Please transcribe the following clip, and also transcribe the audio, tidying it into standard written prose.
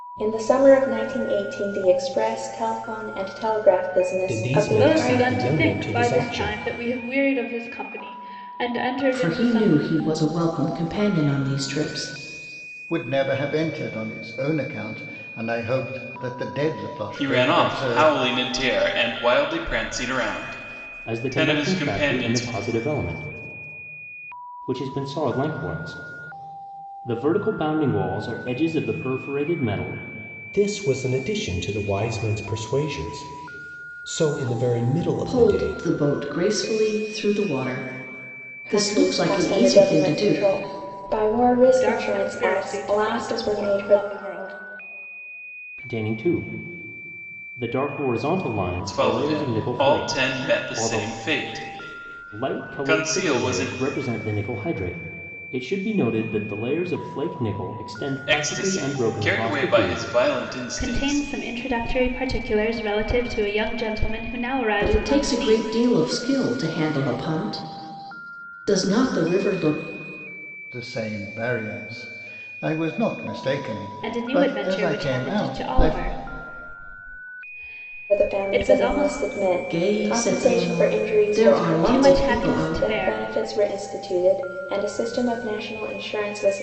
In the summer of 1918, the express, telephone, and telegraph business of the Those began to think by this time that we have wearied of his company, and entered into some... For he knew he was a welcome companion on these trips. Would never have entered on his own account, and I hoped that the dead Laploche... He ran off, howling in terror, and wildly prancing around. As the 10 of his companions... in the positive element, which has been sawed lengthwise. The vertical bounding walls are edges of the perforated metal. This was an addition to the wise men's persuasions. So in the very middle of the day... Pulled the boat gracefully through the water. This looks like an easy thing to do. By War Risk Insurance Acts, allowances were made for the world. Containing 2. The dark horizontal lines followed him. All 10 met the same fate. Conceal was it represent the nickel hydrate. It should be noted that the layers of flake nickel extend practically unbroken carried away by his violent instincts. Contains some introductory particulars relative to a young gentleman who now arrives. It takes a great deal of skill to handle a punt. Does not the river look... The same barriers. I was not mistaken. And a new adventure which happened to Oliver. It was almost compensation for injuries, too much happiness to bear. Benefits were instituted, and a system of national insurance was